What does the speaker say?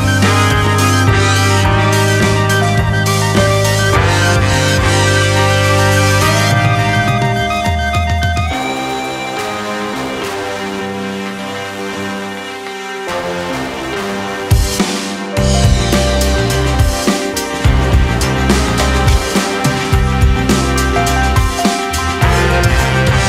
(no speech)